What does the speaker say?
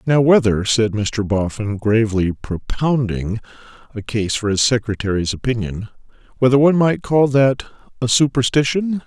"Now whether," said Mr. Boffin, gravely propounding a case for his secretary's opinion, "whether one might call that a superstition?"